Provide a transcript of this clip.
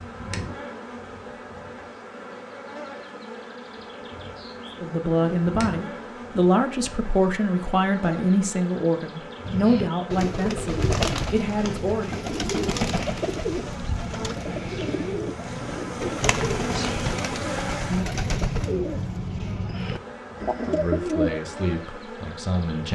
The blood in the body, the largest proportion required by any single organ. No doubt, like that city, it had its origin. Ruthless sleep, like some